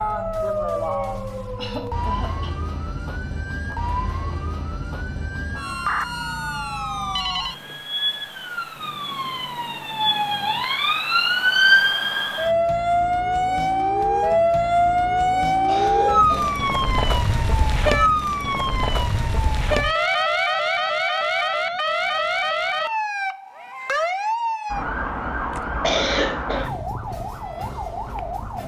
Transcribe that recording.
River along.